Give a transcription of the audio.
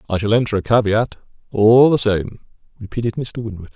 I shall enter a caveat, all the same, repeated Mr. Winwood.